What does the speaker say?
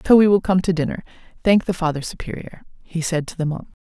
So we will come to dinner. Thank the Father Superior," he said to the monk.